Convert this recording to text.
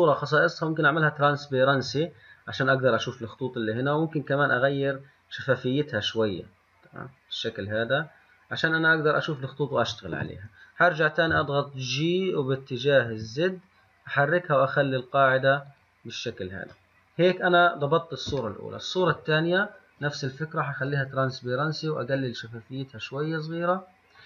الصورة خصائصها ممكن أعملها ترانسبيرنسي عشان أقدر أشوف الخطوط اللي هنا، وممكن كمان أغير شفافيتها شوية بالشكل هذا عشان أنا أقدر أشوف الخطوط وأشتغل عليها. هرجع تاني أضغط جي وباتجاه الزد أحركها وأخلي القاعدة بالشكل هذا. هيك أنا ضبطت الصورة الأولى. الصورة الثانية نفس الفكرة، هخليها ترانسبيرنسي وأقلل شفافيتها شوية صغيرة